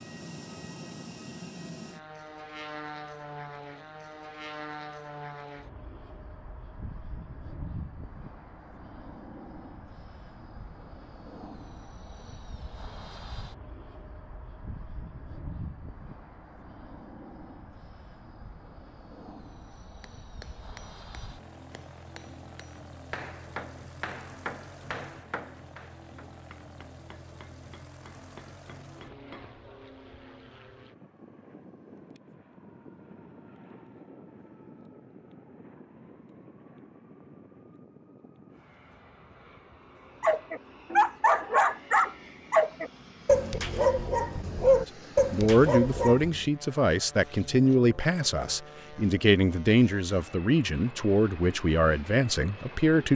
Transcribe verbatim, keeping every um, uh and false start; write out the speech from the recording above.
Nor do the floating sheets of ice that continually pass us, indicating the dangers of the region toward which we are advancing, appear to